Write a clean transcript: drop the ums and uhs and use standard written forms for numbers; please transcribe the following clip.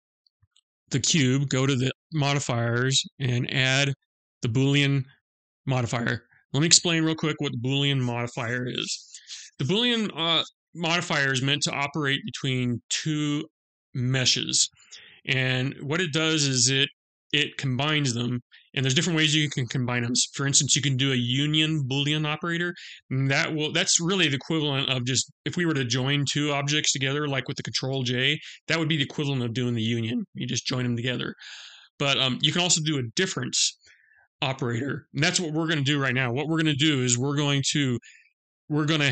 the cube, go to the modifiers, and add the Boolean modifier. Let me explain real quick what the Boolean modifier is. The Boolean modifier is meant to operate between two meshes. And what it does is it combines them. And there's different ways you can combine them. For instance, you can do a union Boolean operator. And that's really the equivalent of just, if we were to join two objects together, like with the Control J, that would be the equivalent of doing the union. You just join them together. But you can also do a difference operator. And that's what we're going to do right now. What we're going to do is we're going to